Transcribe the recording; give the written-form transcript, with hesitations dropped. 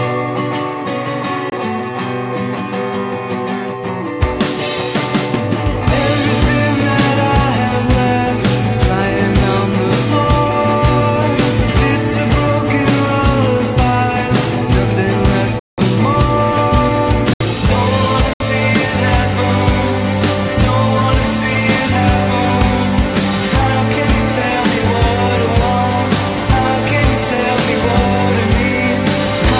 (no speech)